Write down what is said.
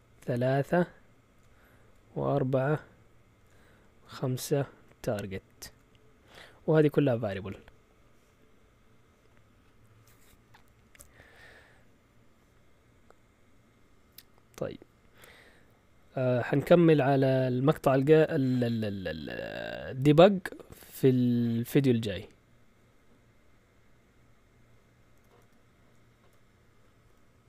3 و4 5 تارجت، وهذه كلها variable. طيب حنكمل على المقطع الديبج في الفيديو الجاي.